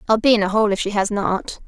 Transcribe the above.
I'll be in a hole if she has not.